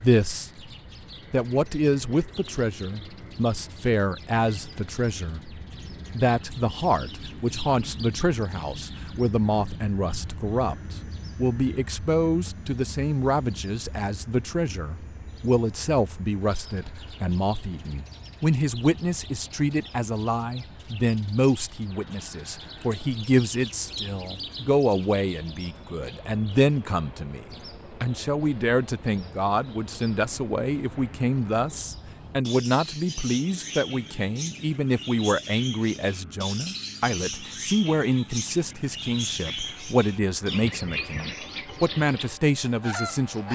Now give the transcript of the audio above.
This, that what is with the treasure must fare as the treasure, that the heart which haunts the treasure house where the moth and rust corrupt, will be exposed to the same ravages as the treasure, will itself be rusted and moth-eaten. When his witness is treated as a lie, then most he witnesses, for he gives it still. Go away and be good, and then come to me. And shall we dare to think God would send us away if we came thus, and would not be pleased that we came, even if we were angry as Jonah? Pilate, see wherein consists his kingship, what it is that makes him a king, what manifestation of his essential being